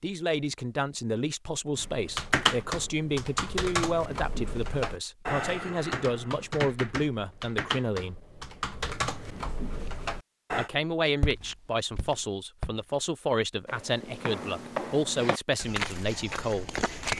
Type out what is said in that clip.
These ladies can dance in the least possible space, their costume being particularly well adapted for the purpose, partaking as it does much more of the bloomer than the crinoline. I came away enriched by some fossils from the fossil forest of Aten Ekerdbluk, also with specimens of native coal.